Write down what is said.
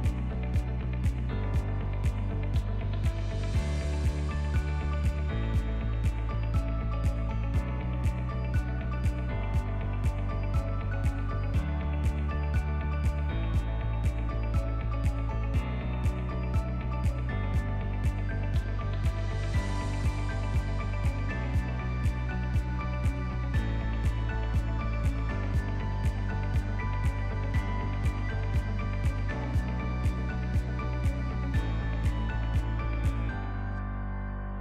(no speech)